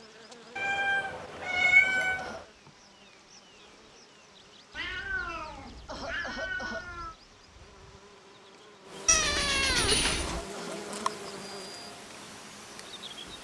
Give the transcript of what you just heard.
(no speech)